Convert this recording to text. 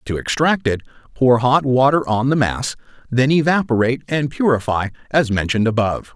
To extract it, pour hot water on the mass, then evaporate and purify as mentioned above.